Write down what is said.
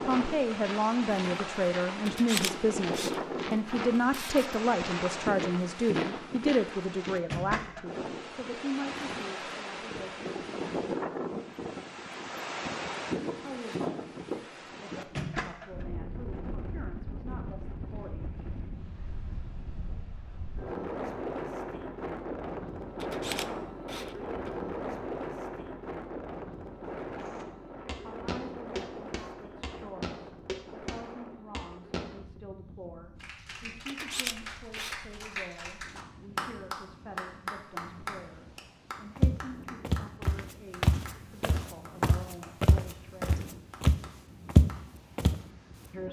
Pompey had long been with the traitor and knew his business, and if he did not take delight in discharging his duty, he did it with a degree of alacrity, so that he might receive